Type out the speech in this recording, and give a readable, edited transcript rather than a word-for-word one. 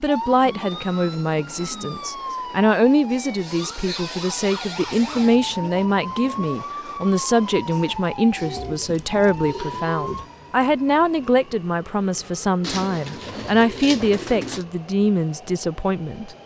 But a blight had come over my existence, and I only visited these people for the sake of the information they might give me on the subject in which my interest was so terribly profound. I had now neglected my promise for some time, and I feared the effects of the demon's disappointment.